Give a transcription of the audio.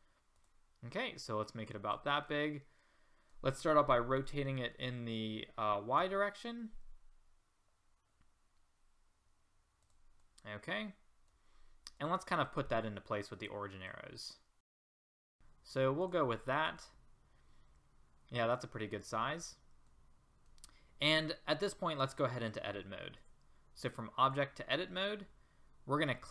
Okay, so let's make it about that big. Let's start out by rotating it in the Y direction. Okay, and let's kind of put that into place with the origin arrows. So we'll go with that. Yeah, that's a pretty good size. And at this point, let's go ahead into edit mode. So from object to edit mode, we're going to